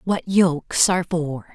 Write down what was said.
What yolks are for.